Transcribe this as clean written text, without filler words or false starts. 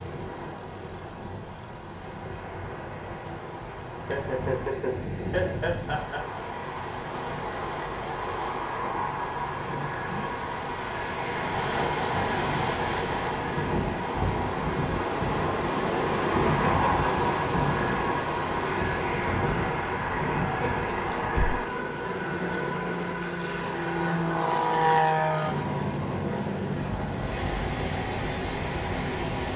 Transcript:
(no speech)